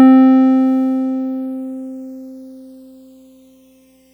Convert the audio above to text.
(no speech)